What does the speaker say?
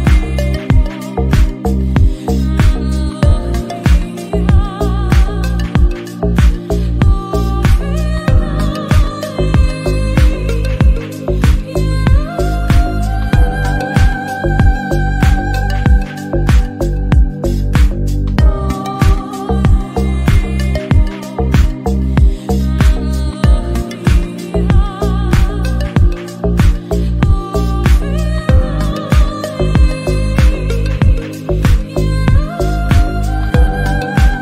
(no speech)